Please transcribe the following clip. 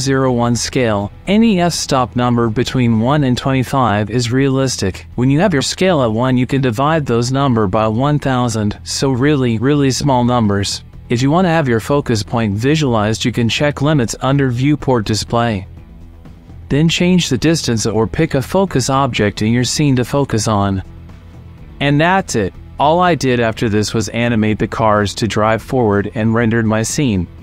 0-1 scale. Any f-stop number between 1 and 25 is realistic. When you have your scale at 1, you can divide those numbers by 1000, so really small numbers. If you want to have your focus point visualized, you can check limits under viewport display. Then change the distance or pick a focus object in your scene to focus on. And that's it. All I did after this was animate the cars to drive forward and rendered my scene.